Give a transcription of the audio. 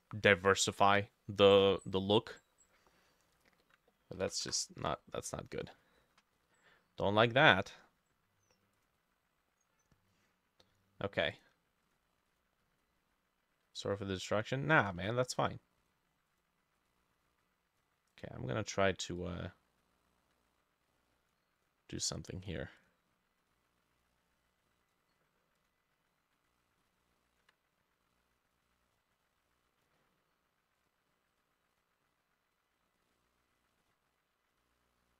diversify the look. But that's just not good. Don't like that. Okay. Sorry for the distraction. Nah, man, that's fine. Okay, I'm gonna try to do something here.